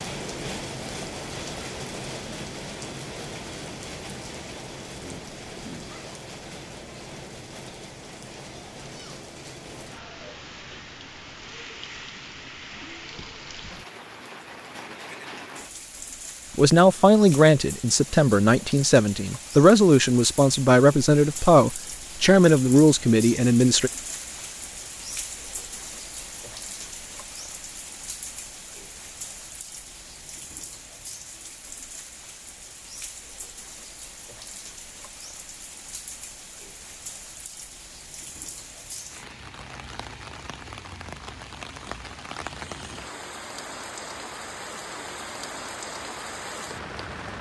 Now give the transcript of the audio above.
was now finally granted in September 1917. The resolution was sponsored by Representative Poe, chairman of the Rules Committee and Administrator.